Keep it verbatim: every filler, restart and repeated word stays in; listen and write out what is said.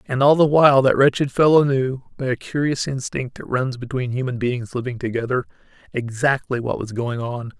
And all the while that wretched fellow knew, by a curious instinct that runs between human beings living together, exactly what was going on.